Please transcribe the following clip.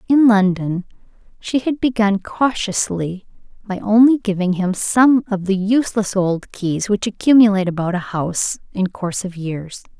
In London, she had begun cautiously by only giving him some of the useless old keys which accumulate about a house in course of years.